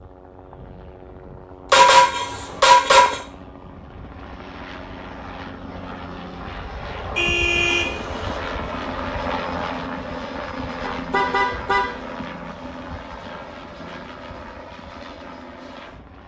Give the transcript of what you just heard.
(no speech)